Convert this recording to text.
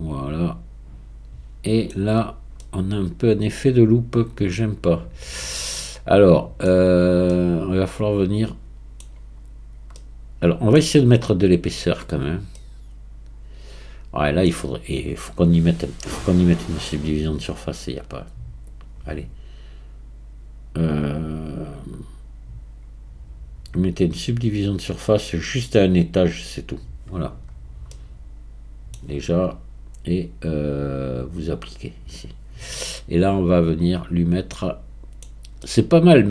Voilà. Et là, on a un peu un effet de loupe que j'aime pas. Alors, il va falloir venir... Alors, on va essayer de mettre de l'épaisseur quand même. Ouais, là, il faut qu'on y mette une subdivision de surface. Il n'y a pas... Allez. Mettez une subdivision de surface juste à un étage, c'est tout. Voilà. Déjà, et vous appliquez ici. Et là, on va venir lui mettre... C'est pas mal,